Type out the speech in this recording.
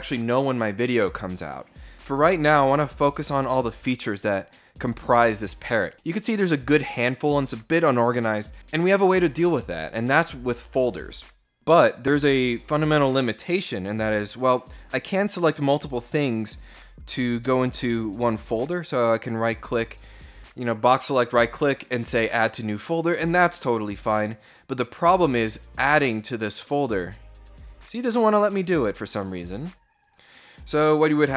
actually know when my video comes out. For right now, I want to focus on all the features that comprise this parrot. You can see there's a good handful and it's a bit unorganized, and we have a way to deal with that, and that's with folders. But there's a fundamental limitation, and that is, well, I can select multiple things to go into one folder, so I can right click, box select, right click, and say add to new folder, and that's totally fine. But the problem is adding to this folder. See, it doesn't want to let me do it for some reason. So what you would